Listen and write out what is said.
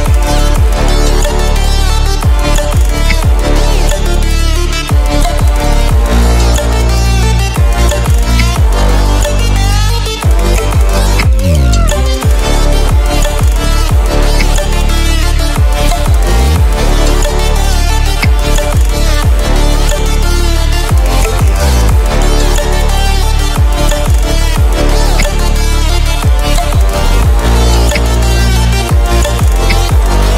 (no speech)